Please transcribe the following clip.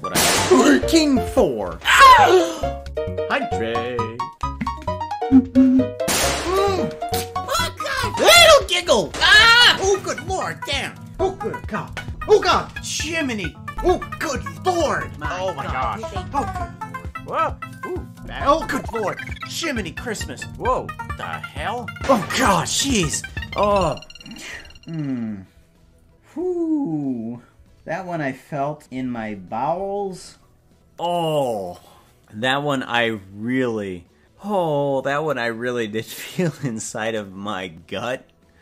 what I have. King 4. Hi, Dre. Oh, God. Little giggle. Ah! Oh, good Lord. Damn. Oh, good God. Oh, God. Jiminy. Oh, good Lord. Oh, my gosh. Oh, good Lord. Whoa. Ooh. Oh, good Lord. Jiminy Christmas. Whoa. The hell? Oh, God. Jeez. Oh. Whew. That one I felt in my bowels. Oh. That one I really... Oh, that one I really did feel inside of my gut.